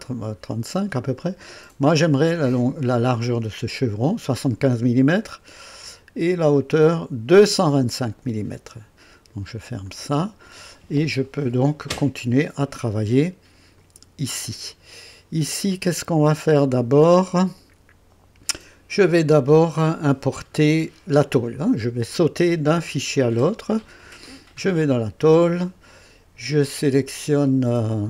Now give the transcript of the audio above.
35 à peu près. Moi j'aimerais la largeur de ce chevron, 75 mm, et la hauteur 225 mm. Donc je ferme ça, et je peux donc continuer à travailler ici. Ici, qu'est-ce qu'on va faire d'abord? Je vais d'abord importer la tôle. Je vais sauter d'un fichier à l'autre. Je vais dans la tôle, je sélectionne